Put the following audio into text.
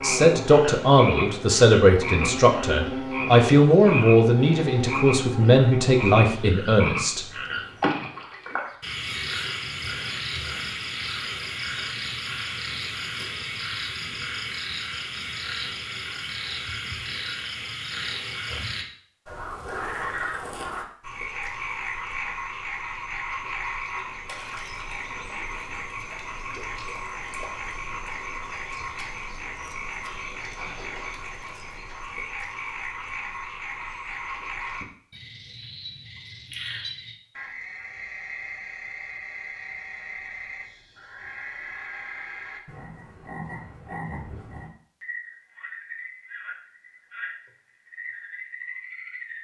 Said Dr. Arnold, the celebrated instructor, "I feel more and more the need of intercourse with men who take life in earnest."